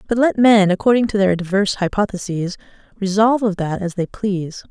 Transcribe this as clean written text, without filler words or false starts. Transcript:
but let men, according to their diverse hypotheses, resolve of that as they please.